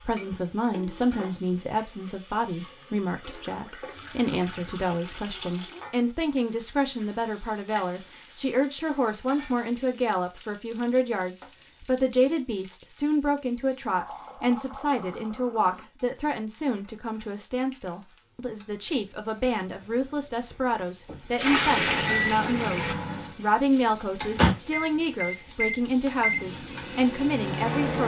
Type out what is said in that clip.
"Presence of mind sometimes means absence of body," remarked Jack, in answer to Dolly's question; and thinking discretion the better part of valor, she urged her horse once more into a gallop for a few hundred yards; but the jaded beast soon broke into a trot and subsided into a walk that threatened soon to come to a standstill. "Donald is the chief of a band of ruthless desperadoes that infest these mountain roads, robbing mail coaches, stealing negroes, breaking into houses, and committing every sort